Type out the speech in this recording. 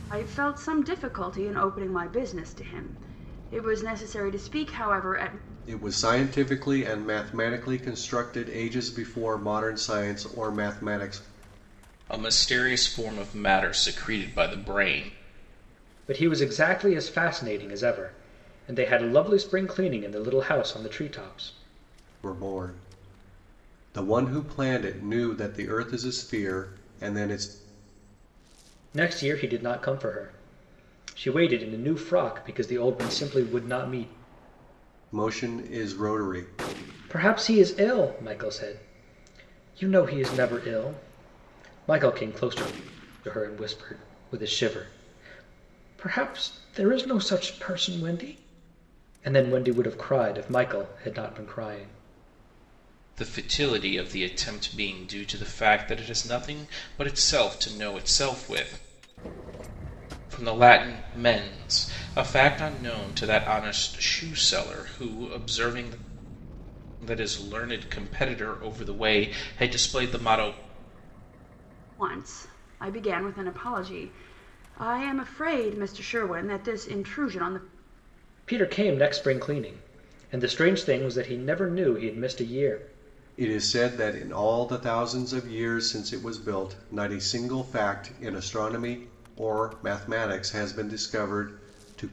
I felt some difficulty in opening my business to him. It was necessary to speak, however, It was scientifically and mathematically constructed ages before modern science or mathematics. A mysterious form of matter secreted by the brain. But he was exactly as fascinating as ever, and they had a lovely spring cleaning in the little house on the treetops. Were born. The one who planned it knew that the earth is a sphere, and then it's... Next year he did not come for her. She waited in a new frock because the old one simply would not meet. Motion is rotary. Perhaps he is ill, Michael said. You know he is never ill. Michael came closer to her and whispered, with a shiver, Perhaps there is no such person, Wendy. And then Wendy would have cried if Michael had not been crying. The futility of the attempt being due to the fact that it has nothing but itself to know itself with. From the Latin mens, a fact unknown to that honest shoe-seller who, observing that his learned competitor over the way had displayed the motto, Once, I began with an apology. I am afraid, Mr. Sherwin, that this intrusion on the... Peter came next spring cleaning, and the strange thing was that he never knew he had missed a year. It is said that in all the thousands of years since it was built, not a single fact in astronomy or mathematics has been discovered to